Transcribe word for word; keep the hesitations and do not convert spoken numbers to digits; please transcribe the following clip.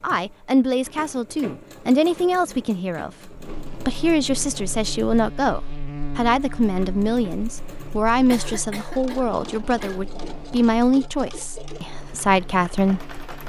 I, and Blaze Castle too, and anything else we can hear of. But here is your sister says she will not go. Had I the command of millions, were I mistress of the whole world, your brother would be my only choice, sighed Catherine.